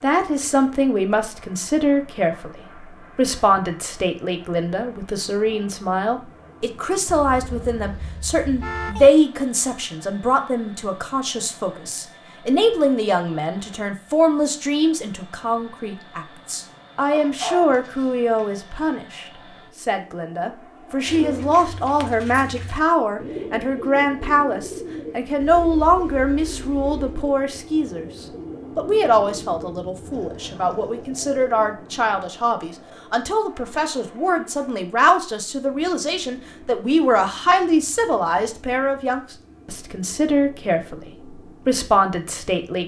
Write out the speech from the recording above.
"That is something we must consider carefully," responded stately Glinda with a serene smile. It crystallized within them certain vague conceptions and brought them to a conscious focus, enabling the young men to turn formless dreams into concrete acts. "I am sure Coo ee oh is punished," said Glinda, "for she has lost all her magic power and her grand palace, and can no longer misrule the poor Skeezers." But we had always felt a little foolish about what we considered our childish hobbies, until the professor's word suddenly roused us to the realization that we were a highly civilized pair of youngsters. "Must consider carefully," responded stately